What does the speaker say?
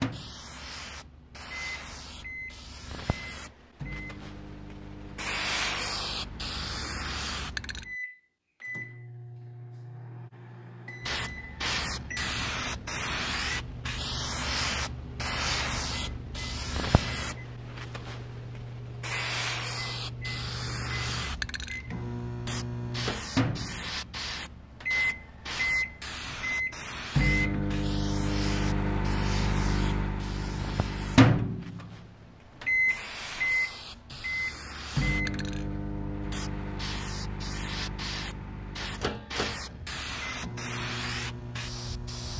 (no speech)